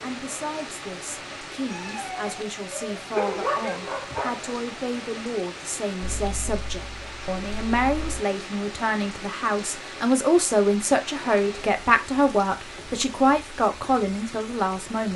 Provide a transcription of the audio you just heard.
And besides this, kings, as we shall see further on, had to obey the law the same as their subjects. And Mary was late in returning to the house, and was also in such a hurry to get back to her work that she quite forgot Colin until the last moment.